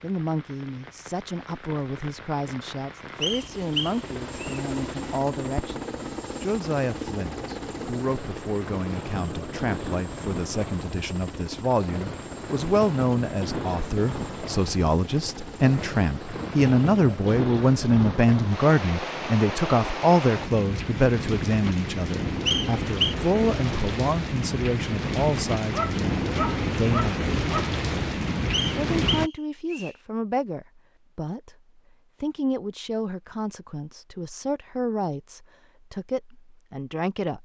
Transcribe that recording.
Then the monkey made such an uproar with his cries and shouts that very soon monkeys began him from all directions. Josiah Flynt, who wrote the foregoing account of tramp life for the second edition of this volume, was well known as author, sociologist, and tramp. He and another boy were once in an abandoned garden, and they took off all their clothes the better to examine each other. After a full and prolonged consideration of all sides of the matter, they married. It wasn't hard to refuse it from a beggar, but, thinking it would show her consequence to assert her rights, took it and drank it up.